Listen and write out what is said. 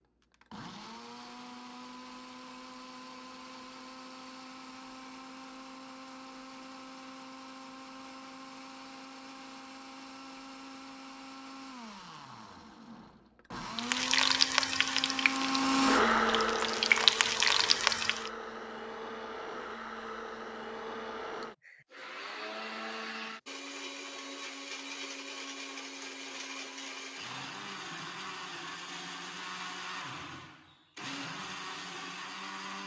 (no speech)